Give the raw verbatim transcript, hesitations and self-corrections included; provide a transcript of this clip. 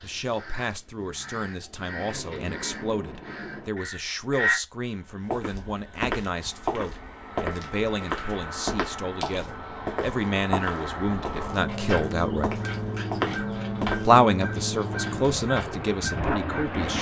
The shell passed through her stern this time also and exploded. There was a shrill scream from more than one agonized throat, and the bailing and pulling ceased altogether. Every man in her was wounded, if not killed outright. Plowing up the surface close enough to give us a pretty copious